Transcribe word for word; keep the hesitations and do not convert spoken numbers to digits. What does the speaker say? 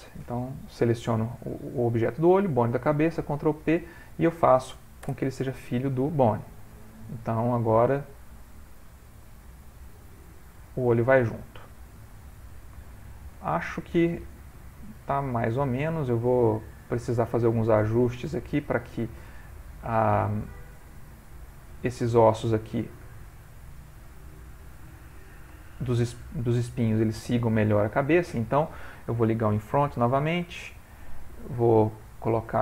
Então, seleciono o objeto do olho, Bone da cabeça, control P, e eu faço com que ele seja filho do Bone. Então, agora, o olho vai junto. Acho que está mais ou menos. Eu vou precisar fazer alguns ajustes aqui para que ah, esses ossos aqui dos, dos espinhos eles sigam melhor a cabeça. Então, eu vou ligar o In Front novamente, vou colocar